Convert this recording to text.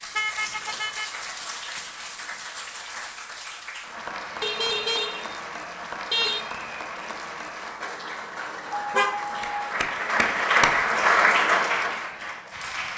(no speech)